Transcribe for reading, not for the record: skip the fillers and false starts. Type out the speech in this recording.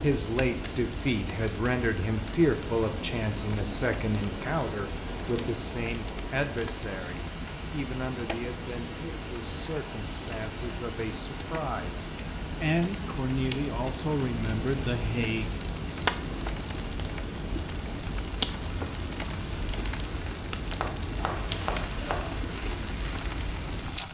His late defeat had rendered him fearful of chancing a second encounter with the same adversary, even under the advantageous circumstances of a surprise. And Cornelia also remembered The Hague.